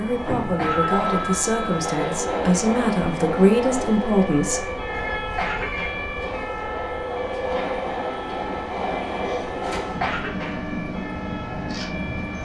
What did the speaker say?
Henry probably regarded the circumstance as a matter of the greatest importance.